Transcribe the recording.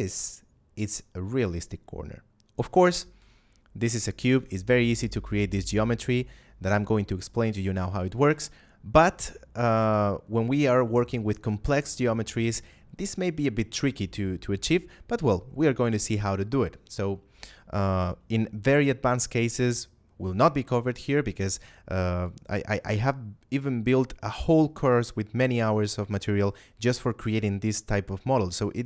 is its realistic corner. Of course, this is a cube. It's very easy to create this geometry that I'm going to explain to you now how it works. But when we are working with complex geometries, this may be a bit tricky to achieve, but well, we are going to see how to do it. So in very advanced cases, will not be covered here because I have even built a whole course with many hours of material just for creating this type of model. So